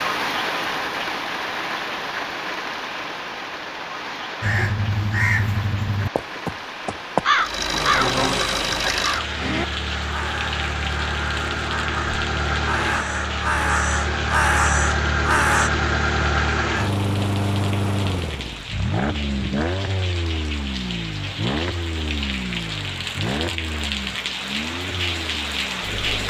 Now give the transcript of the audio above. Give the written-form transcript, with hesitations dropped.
(no speech)